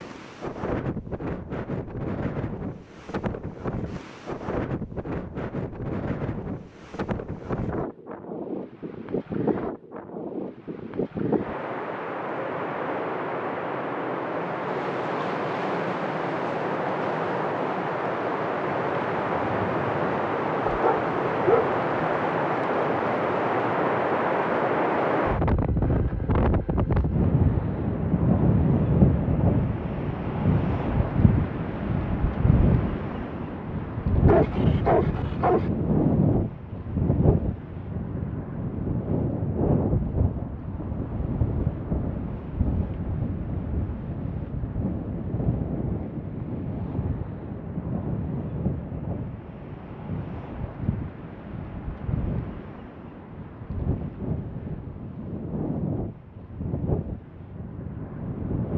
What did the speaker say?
(no speech)